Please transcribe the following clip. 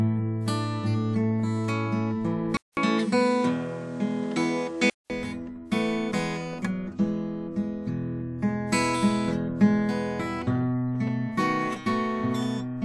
(no speech)